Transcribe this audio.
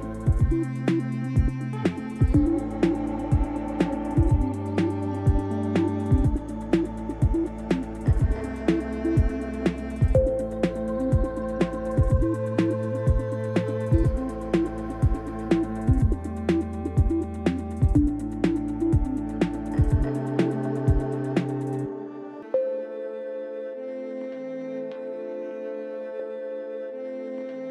(no speech)